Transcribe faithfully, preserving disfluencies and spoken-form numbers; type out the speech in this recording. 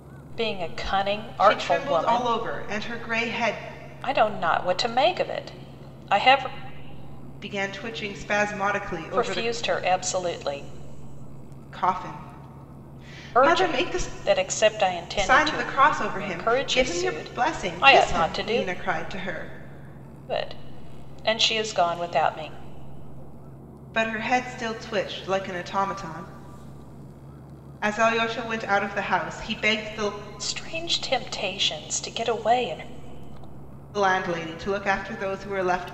Being a cunning, artful she trembled woman. all over, and her gray head... I know not what to make of it. I have... began twitching spasmodically over refused the... her absolutely. Coffin. Urgent, Mother, make this that except I intended sign to of the cross over him. Give him your blessing. I ought not to do. Nina cried to her. But, and she is gone without me. But her head still twitched like an automaton. As Alyosha went out of the house, he begged the strange temptations to get away and the landlady to look after those who were left